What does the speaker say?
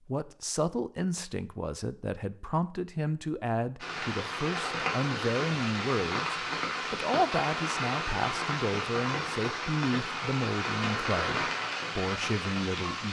What subtle instinct was it that had prompted him to add to the first unvarying words, "But all that is now past and over, and safe beneath the mouldering clay"? Poor shivering little